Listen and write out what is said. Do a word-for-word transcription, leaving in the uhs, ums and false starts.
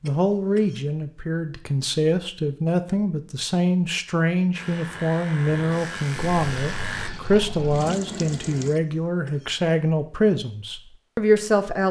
The whole region appeared to consist of nothing but the same strange uniform mineral conglomerate crystallized into regular hexagonal prisms. Of yourself, Al.